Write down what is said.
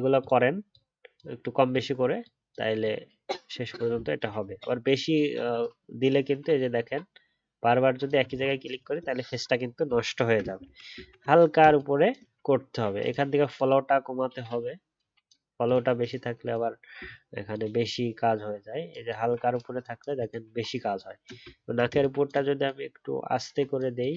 এগুলো করেন একটু কম বেশি করে, তাইলে শেষ পর্যন্ত এটা হবে। আবার বেশি দিলে কিন্তু এই যে দেখেন বারবার যদি একই জায়গায় ক্লিক করি তাহলে ফেসটা কিন্তু নষ্ট হয়ে যাবে। হালকার উপরে করতে হবে। এখান থেকে ফলোটা কমাতে হবে, ফলোটা বেশি থাকলে আবার এখানে বেশি কাজ হয়ে যায়। এই যে হালকার উপরে থাকলে দেখেন বেশি কাজ হয়। নাকের উপরটা যদি আমি একটু আস্তে করে দেই